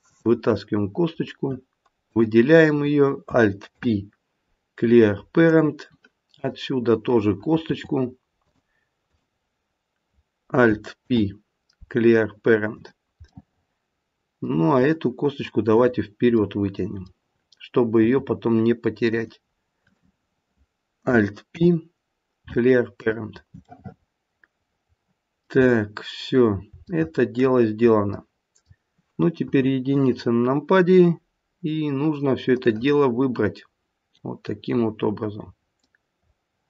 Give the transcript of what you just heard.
Вытаскиваем косточку. Выделяем ее. Alt-P. Clear Parent. Отсюда тоже косточку. Alt-P. Clear Parent. Ну а эту косточку давайте вперед вытянем, чтобы ее потом не потерять. Alt-P. Clear Parent. Так, все. Это дело сделано. Ну теперь единица на нампаде. И нужно все это дело выбрать. Вот таким вот образом.